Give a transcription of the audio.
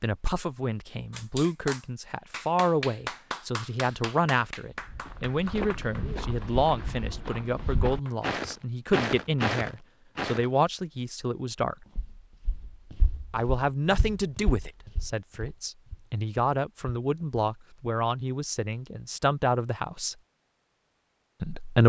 Then a puff of wind came and blew Curdken's hat far away, so that he had to run after it, and when he returned she had long finished putting up her golden locks, and he couldn't get any hair, so they watched the geese till it was dark. "I will have nothing to do with it," said Fritz, and he got up from the wooden block whereon he was sitting, and stumped out of the house.